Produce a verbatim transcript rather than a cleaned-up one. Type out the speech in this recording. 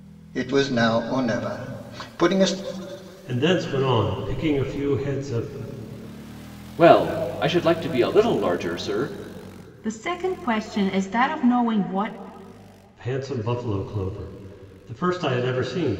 It was now or never. Putting us... And thence went on, picking a few heads of... Well, I should like to be a little larger, sir. The second question is that of knowing what... Handsome buffalo clover. The first I had ever seen.